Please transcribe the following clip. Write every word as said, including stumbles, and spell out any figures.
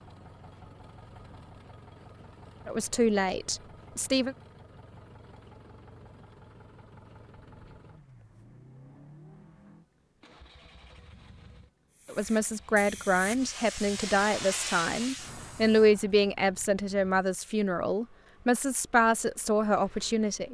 It was too late. Stephen... It was Missus Gradgrind happening to die at this time, and Louisa being absent at her mother's funeral. Missus Sparsit saw her opportunity.